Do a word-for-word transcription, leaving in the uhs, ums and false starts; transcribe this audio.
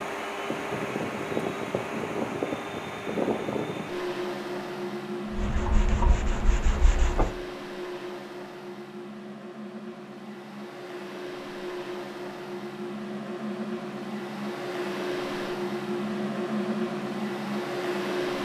(no speech)